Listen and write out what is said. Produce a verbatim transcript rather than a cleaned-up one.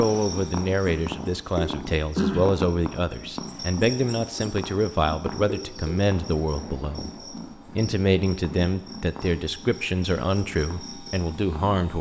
over the narrators of this class of tales as well as over the others, and beg them not simply to revile, but rather to commend the world below, intimating to them that their descriptions are untrue, and will do harm to